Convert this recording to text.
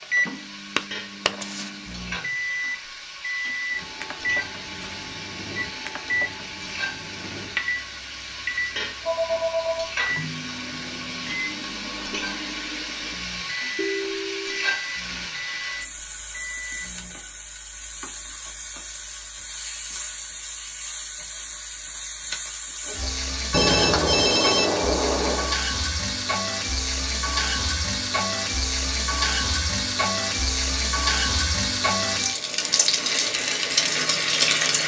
(no speech)